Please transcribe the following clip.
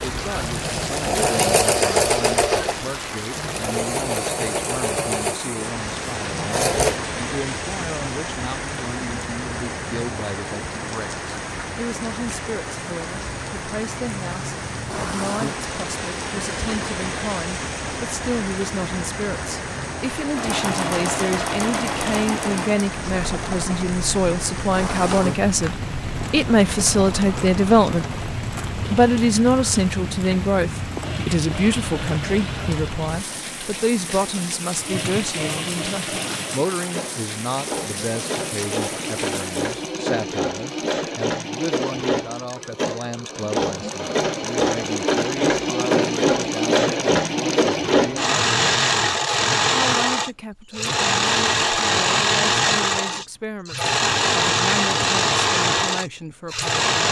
It does. Merck Gate and the United States Army came to see along the sky and to inquire on which mountain one intended to be killed by defective rays. He was not in spirits, however. He praised their house, admired its prospect, was attentive and kind, but still he was not in spirits. If in addition to these there is any decaying organic matter present in the soil supplying carbonic acid, it may facilitate their development, but it is not essential to their growth. It is a beautiful country, he replied, but these bottoms must be dirty in winter. Motoring is not the best occasion for epigrams, satire, and a good one we got off at the Lambs Club last night. The capital experiment. Promotion for a